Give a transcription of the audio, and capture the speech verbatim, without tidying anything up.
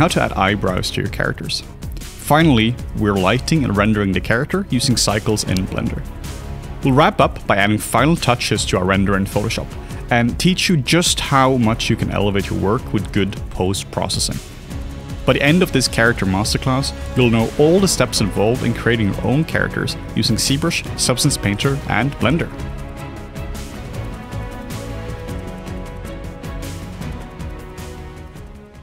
How to add eyebrows to your characters. Finally, we're lighting and rendering the character using cycles in Blender. We'll wrap up by adding final touches to our render in Photoshop and teach you just how much you can elevate your work with good post-processing. By the end of this character masterclass, you'll know all the steps involved in creating your own characters using ZBrush, Substance Painter, and Blender.